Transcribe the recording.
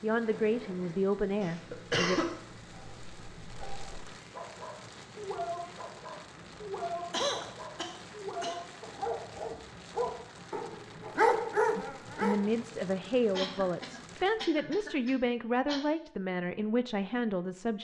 Beyond the grating was the open air. In the midst of a hail of bullets. Fancy that Mr. Eubank rather liked the manner in which I handled the subject.